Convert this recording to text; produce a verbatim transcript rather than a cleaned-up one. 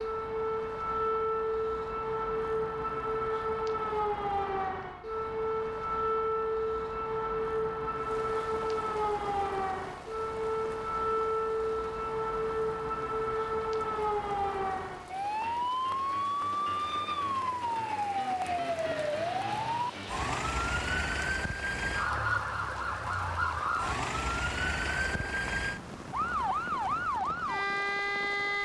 (no speech)